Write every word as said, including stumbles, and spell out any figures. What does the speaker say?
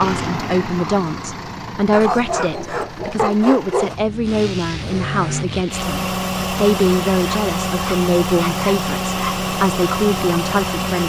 asked him to open the dance, and I regretted it because I knew it would set every nobleman in the house against him, they being very jealous of the noble-born favourites, as they called the untitled friends